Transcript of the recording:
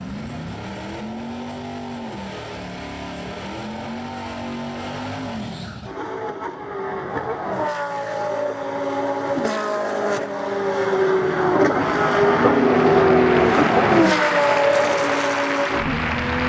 (no speech)